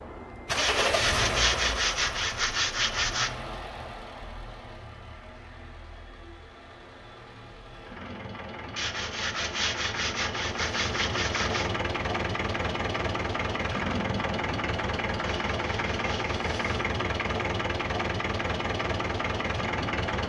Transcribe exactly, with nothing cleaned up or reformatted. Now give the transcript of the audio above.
(no speech)